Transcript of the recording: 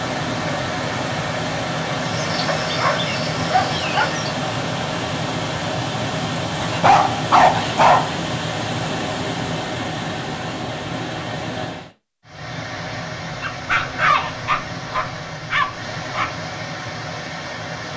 (no speech)